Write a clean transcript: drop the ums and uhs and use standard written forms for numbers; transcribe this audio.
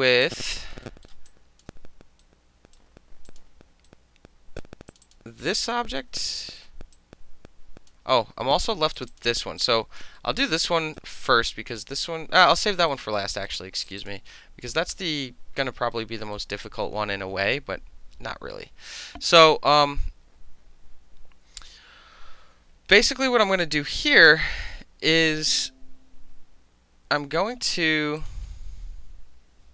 with this object. Oh, I'm also left with this one. So I'll do this one first because this one, I'll save that one for last actually, excuse me, because that's gonna probably be the most difficult one in a way, but not really. So basically what I'm going to do here is I'm going to